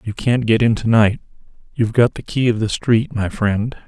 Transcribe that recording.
You can't get in tonight. You've got the key of the street, my friend.